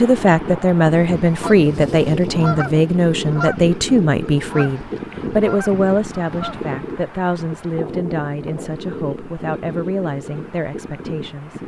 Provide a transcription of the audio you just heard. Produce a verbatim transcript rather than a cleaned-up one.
to the fact that their mother had been freed that they entertained the vague notion that they too might be freed. But it was a well-established fact that thousands lived and died in such a hope without ever realizing their expectations.